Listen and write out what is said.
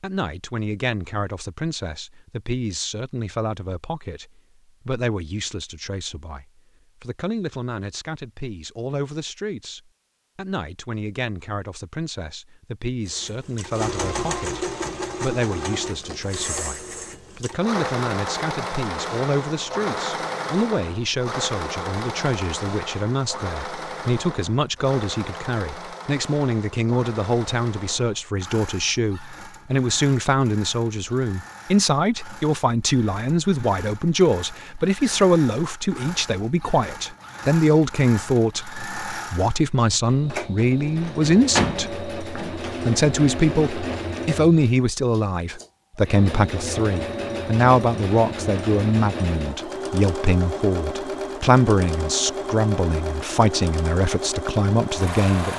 At night, when he again carried off the princess, the peas certainly fell out of her pocket, but they were useless to trace her by, for the cunning little man had scattered peas all over the streets. At night, when he again carried off the princess, the peas certainly fell out of her pocket, but they were useless to trace her by, for the cunning little man had scattered peas all over the streets. On the way he showed the soldier all the treasures the witch had amassed there, and he took as much gold as he could carry. Next morning the king ordered the whole town to be searched for his daughter's shoe, and it was soon found in the soldier's room. Inside you will find 2 lions with wide open jaws, but if you throw a loaf to each they will be quiet. Then the old king thought, what if my son really was innocent? And said to his people, if only he was still alive. There came a pack of 3, and now about the rocks there grew a maddened, yelping horde, clambering and scrambling and fighting in their efforts to climb up to the game that